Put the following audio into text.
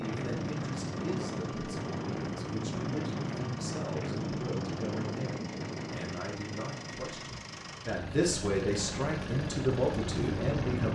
Their interest is the experience which imitate themselves and will to go ahead. And I do not question that this way they strike into the multitude and become